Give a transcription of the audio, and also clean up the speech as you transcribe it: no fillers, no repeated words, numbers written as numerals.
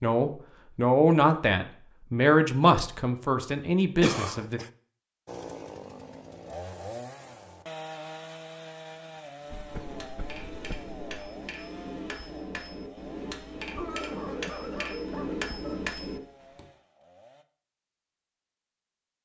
No, no, not that. Marriage must come first in any business of this.